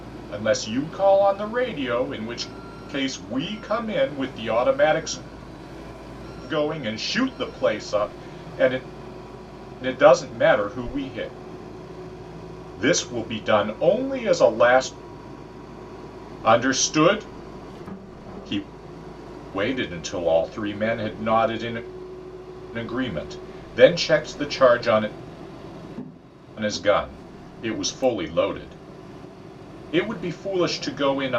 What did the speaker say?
unless you call on the radio, in which case we come in with the automatics going and shoot the place up, and it doesn't matter who we hit. This will be done only as a last... Understood? He waited until all three men had nodded in agreement, then checked the charge on his gun. It was fully loaded. It would be foolish to go in